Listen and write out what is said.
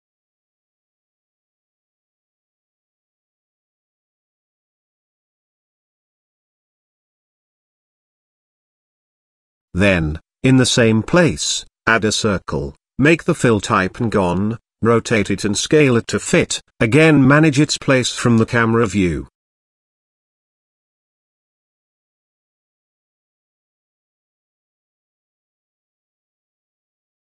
Then, in the same place, add a circle, make the fill type Pentagon, rotate it and scale it to fit, again manage its place from the camera view.